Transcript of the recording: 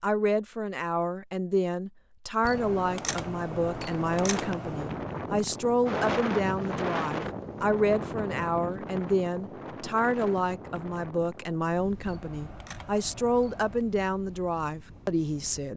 I read for an hour, and then, tired alike of my book and my own company, I strolled up and down the drive. I read for an hour, and then, tired alike of my book and my own company, I strolled up and down the drive. "He said.